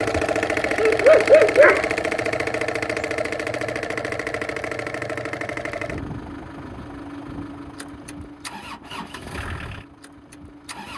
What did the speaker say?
(no speech)